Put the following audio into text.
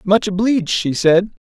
"Much obliged," she said.